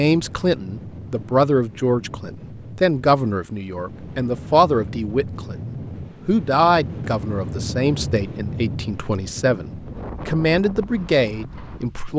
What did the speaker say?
James Clinton, the brother of George Clinton, then governor of New York, and the father of DeWitt Clinton, who died governor of the same state in 1827, commanded the brigade employed